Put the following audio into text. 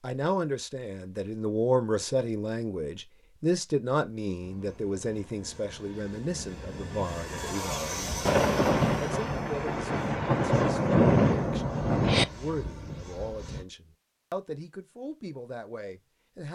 I now understand that in the warm Rossetti language, this did not mean that there was anything specially reminiscent of the bard of Avard, but simply that it was worthy of all attention. Out that he could fool people that way.